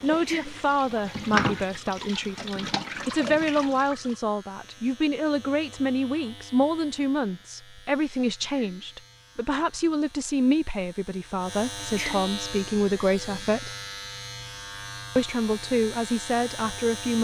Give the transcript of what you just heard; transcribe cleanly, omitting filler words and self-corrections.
No, dear father, Maggie burst out entreatingly. It's a very long while since all that. You've been ill a great many weeks, more than 2 months. Everything has changed. But perhaps you will live to see me pay everybody, father, said Tom, speaking with a great effort. His voice trembled too, as he said, after a few moments,